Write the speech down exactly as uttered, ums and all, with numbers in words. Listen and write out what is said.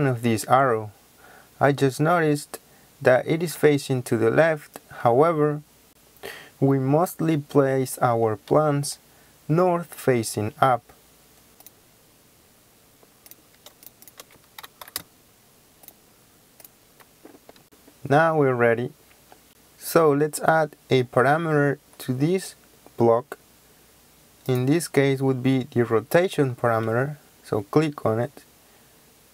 of this arrow. I just noticed that it is facing to the left. However, we mostly place our plants north facing up. Now we're ready. So let's add a parameter to this block. In this case would be the rotation parameter. So click on it.